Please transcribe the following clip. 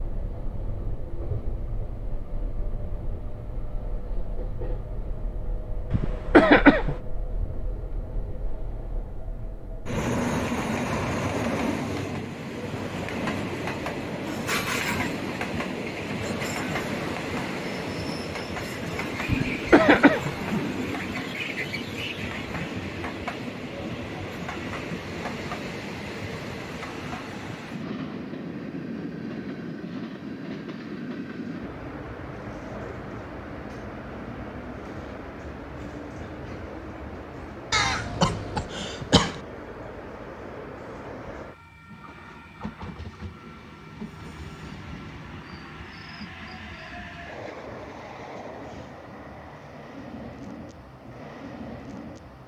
(no speech)